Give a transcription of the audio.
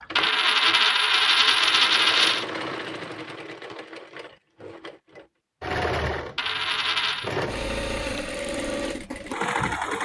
(no speech)